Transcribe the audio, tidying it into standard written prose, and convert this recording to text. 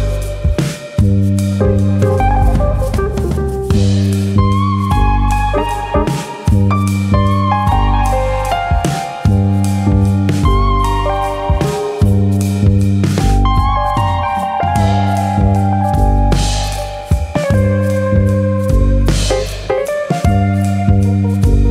(no speech)